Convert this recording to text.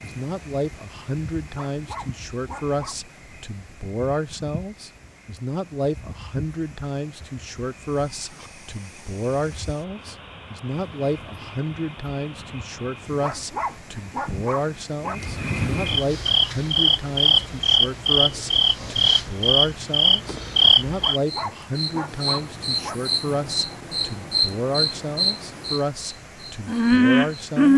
Is not life 100 times too short for us to bore ourselves? Is not life 100 times too short for us to bore ourselves? Is not life 100 times too short for us to bore ourselves? Is not life 100 times too short for us to bore ourselves? Is not life 100 times too short for us to bore ourselves? For us to bore ourselves?